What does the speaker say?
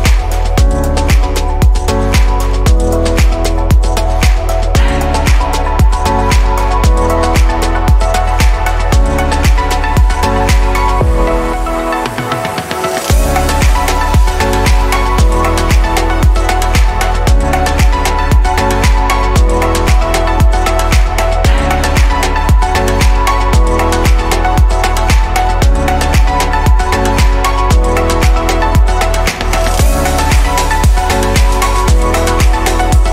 (no speech)